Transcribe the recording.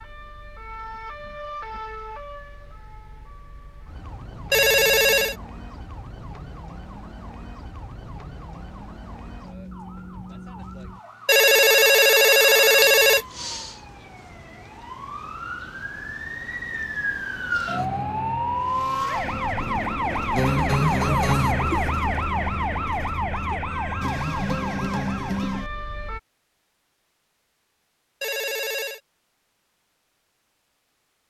(no speech)